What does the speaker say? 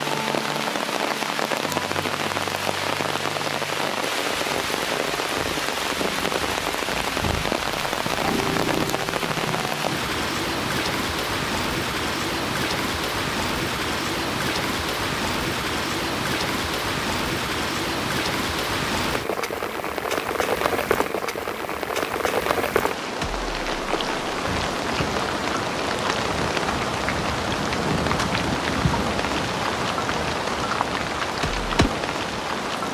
(no speech)